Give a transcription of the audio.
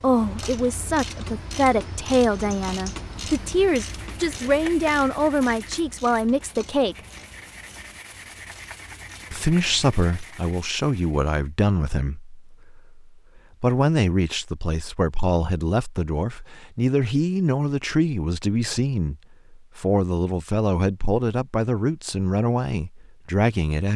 Oh, it was such a pathetic tale, Diana. The tears just rained down over my cheeks while I mixed the cake. Finish supper, I will show you what I have done with him. But when they reached the place where Paul had left the dwarf, neither he nor the tree was to be seen, for the little fellow had pulled it up by the roots and run away, dragging it